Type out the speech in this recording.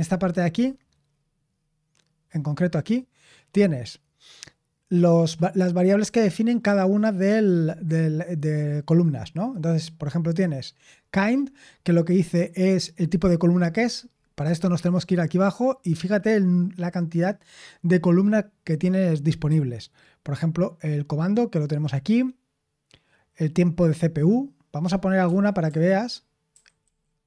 esta parte de aquí, en concreto aquí, tienes las variables que definen cada una de columnas, ¿no? Entonces, por ejemplo, tienes kind, que lo que dice es el tipo de columna que es. Para esto nos tenemos que ir aquí abajo y fíjate en la cantidad de columnas que tienes disponibles. Por ejemplo, el comando, que lo tenemos aquí, el tiempo de CPU. Vamos a poner alguna para que veas.